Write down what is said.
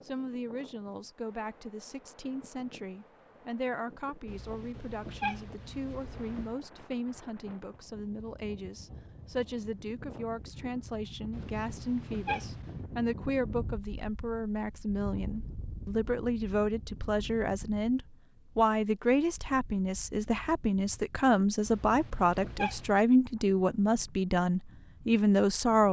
Some of the originals go back to the 16th century, and there are copies or reproductions of the 2 or 3 most famous hunting books of the Middle Ages, such as the Duke of York's translation of Gaston Phoebus, and the queer book of the Emperor Maximilian, deliberately devoted to pleasure as an end. Why, the greatest happiness is the happiness that comes as a by product of striving to do what must be done, even though sorrow